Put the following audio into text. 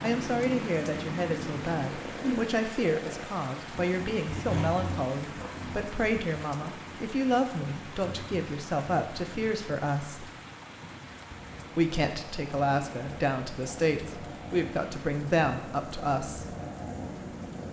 I am sorry to hear that your head is so bad, which I fear is caused by your being so melancholy. But pray, dear mamma, if you love me, don't give yourself up to fears for us. We can't take Alaska down to the States. We've got to bring them up to us.